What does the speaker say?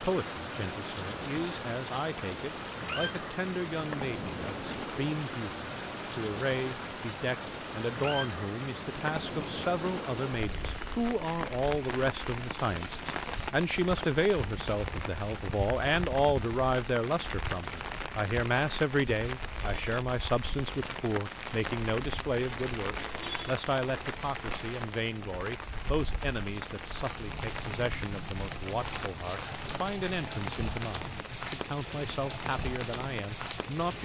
Poetry, gentle sir, is, as I take it, like a tender young maiden of supreme beauty, to array, bedeck, and adorn whom is the task of several other maidens, who are all the rest of the sciences; and she must avail herself of the help of all, and all derive their lustre from her. I hear mass every day, I share my substance with the poor, making no display of good works, lest I let hypocrisy and vainglory, those enemies that subtly take possession of the most watchful heart, find an entrance into mine. I count myself happier than I am, not